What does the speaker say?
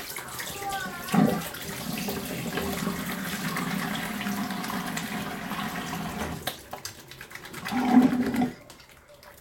(no speech)